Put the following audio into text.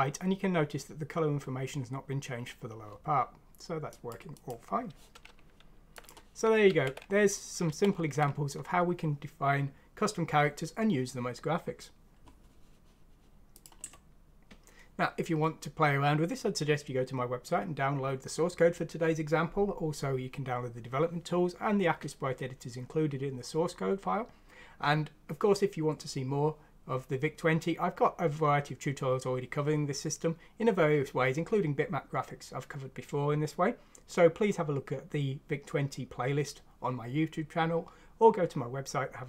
And you can notice that the color information has not been changed for the lower part. So that's working all fine. So there you go. There's some simple examples of how we can define custom characters and use them as graphics. Now, if you want to play around with this, I'd suggest you go to my website and download the source code for today's example. Also, you can download the development tools and the Acrosprite editors included in the source code file. And of course, if you want to see more of the VIC-20, I've got a variety of tutorials already covering this system in various ways, including bitmap graphics I've covered before in this way. So please have a look at the VIC-20 playlist on my YouTube channel, or go to my website, have